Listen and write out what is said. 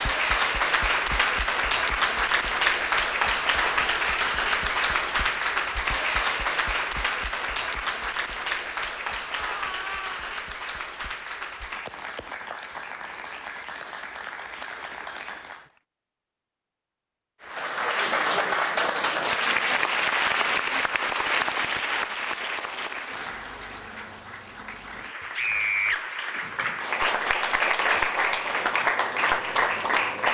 (no speech)